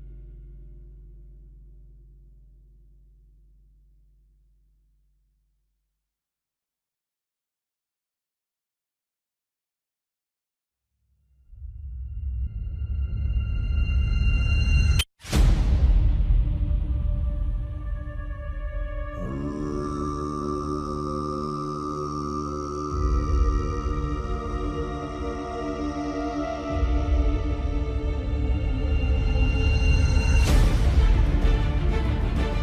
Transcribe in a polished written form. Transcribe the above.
(no speech)